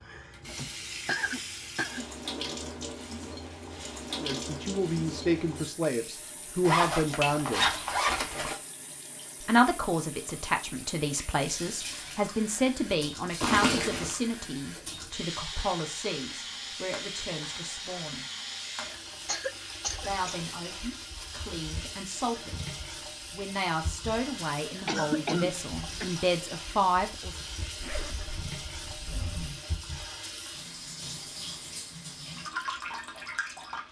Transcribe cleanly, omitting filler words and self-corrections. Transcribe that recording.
That you will be mistaken for slaves who have been branded. Another cause of its attachment to these places has been said to be on account of the vicinity to the Coppola Seas, where it returns to spawn. They are then opened, cleaned and salted, when they are stowed away in the hold of the vessel in beds of 5 or 6.